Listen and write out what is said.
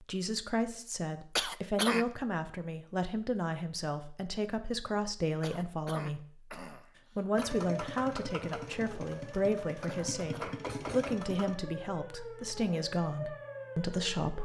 Jesus Christ said, "If any will come after me, let him deny himself and take up his cross daily and follow me." When once we learn how to take it up cheerfully, bravely for his sake, looking to him to be helped, the sting is gone. Into the shop